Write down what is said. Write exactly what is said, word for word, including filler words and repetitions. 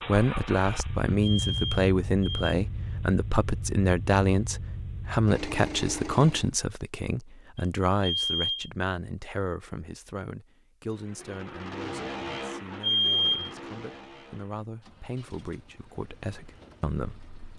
When, at last, by means of the play within the play, and the puppets in their dalliance, Hamlet catches the conscience of the king, and drives the wretched man in terror from his throne, Guildenstern and Rosencrantz see no more in his conduct than a rather painful breach of court etiquette on them.